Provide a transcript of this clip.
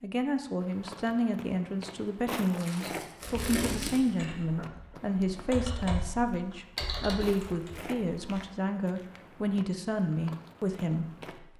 Again I saw him standing at the entrance to the betting rooms, talking to the same gentleman, and his face turned savage, I believe with fear as much as anger, when he discerned me with him.